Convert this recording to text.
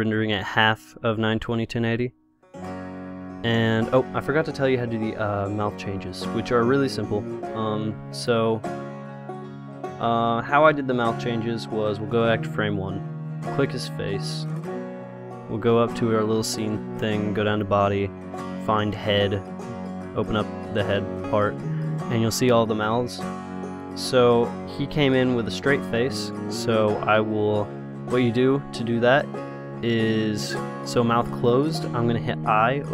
rendering at half of 920 1080. And oh, I forgot to tell you how to do the mouth changes, which are really simple. How I did the mouth changes was we'll go back to frame 1, click his face, we'll go up to our little scene thing, go down to body, find head, open up the head part, and you'll see all the mouths. So he came in with a straight face, so what you do to do that is, so mouth closed, I'm going to hit I